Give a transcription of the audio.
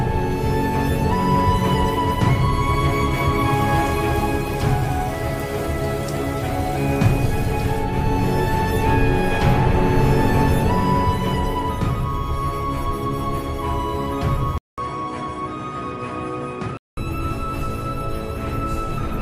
(no speech)